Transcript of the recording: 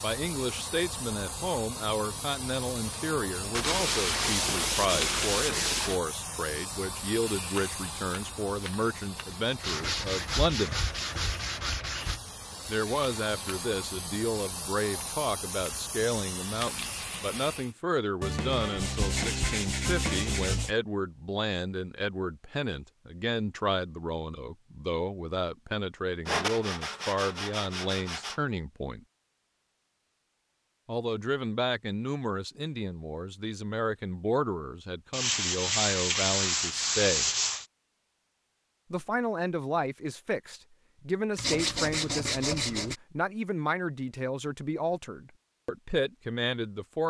By English statesmen at home, our continental interior was also chiefly prized for its forest trade, which yielded rich returns for the merchant adventurers of London. There was, after this, a deal of brave talk about scaling the mountains, but nothing further was done until 1650, when Edward Bland and Edward Pennant again tried the Roanoke, though without penetrating the wilderness far beyond Lane's turning point. Although driven back in numerous Indian wars, these American borderers had come to the Ohio Valley to stay. The final end of life is fixed. Given a state framed with this end in view, not even minor details are to be altered. Fort Pitt commanded the